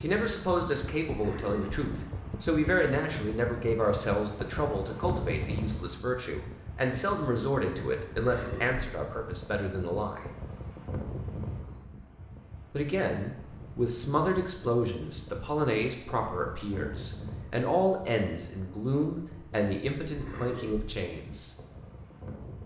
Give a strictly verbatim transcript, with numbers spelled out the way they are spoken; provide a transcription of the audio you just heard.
He never supposed us capable of telling the truth, so we very naturally never gave ourselves the trouble to cultivate a useless virtue, and seldom resorted to it unless it answered our purpose better than the lie. But again, with smothered explosions, the Polonaise proper appears, and all ends in gloom and the impotent clanking of chains.